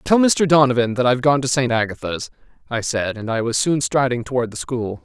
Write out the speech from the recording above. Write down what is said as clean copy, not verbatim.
"Tell Mr. Donovan that I've gone to St. Agatha's," I said, and I was soon striding toward the school.